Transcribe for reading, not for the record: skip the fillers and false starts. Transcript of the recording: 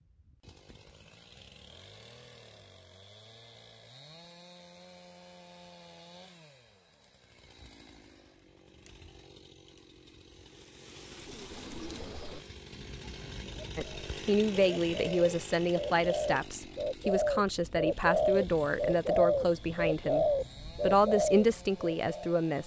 He knew vaguely that he was ascending a flight of steps. He was conscious that he passed through a door and that the door closed behind him, but all this indistinctly as through a mist.